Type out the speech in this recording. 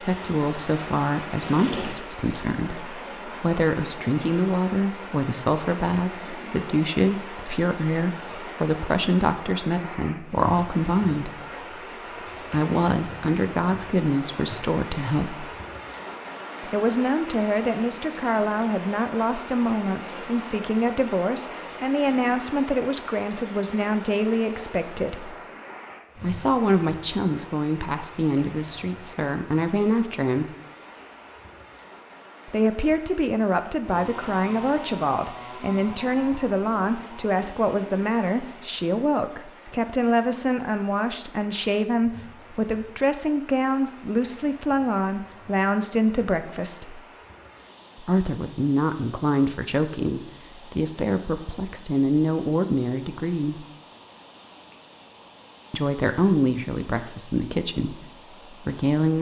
Effectual so far as my case was concerned. Whether it was drinking the water, or the sulfur baths, the douches, the pure air, or the Prussian doctor's medicine, or all combined, I was, under God's goodness, restored to health. It was known to her that Mr. Carlyle had not lost a moment in seeking a divorce, and the announcement that it was granted was now daily expected. I saw one of my chums going past the end of the street, sir, and I ran after him. They appeared to be interrupted by the crying of Archibald, and then turning to the lawn to ask what was the matter, she awoke. Captain Levison, unwashed, unshaven, with a dressing gown loosely flung on, lounged into breakfast. Arthur was not inclined for joking. The affair perplexed him in no ordinary degree. Enjoyed their own leisurely breakfast in the kitchen, regaling